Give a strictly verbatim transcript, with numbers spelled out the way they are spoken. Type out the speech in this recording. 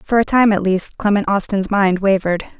For a time at least, Clement Austin's mind wavered.